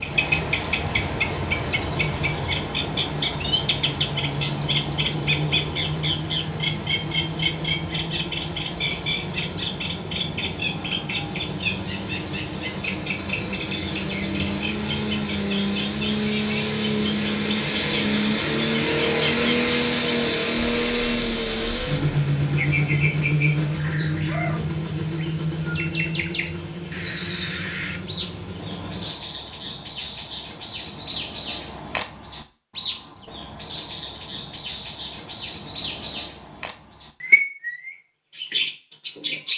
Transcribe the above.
(no speech)